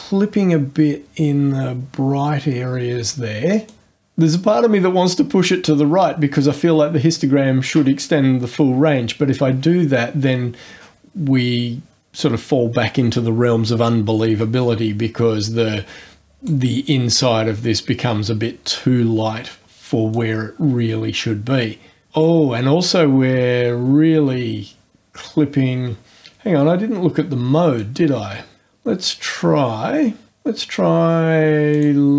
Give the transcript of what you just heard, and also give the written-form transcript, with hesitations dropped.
clipping a bit in the bright areas there. There's a part of me that wants to push it to the right because I feel like the histogram should extend the full range. But if I do that, then we sort of fall back into the realms of unbelievability because the inside of this becomes a bit too light for where it really should be. Oh, and also we're really clipping. Hang on, I didn't look at the mode, did I? Let's try